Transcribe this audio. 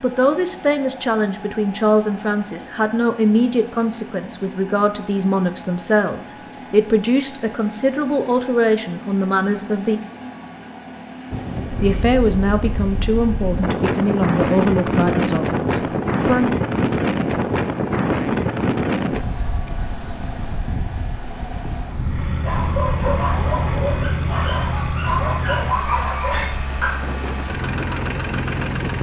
But though this famous challenge between Charles and Francis had no immediate consequence with regard to these monarchs themselves, it produced a considerable alteration on the manners of the affair was now become too important to be any longer overlooked by the sovereigns.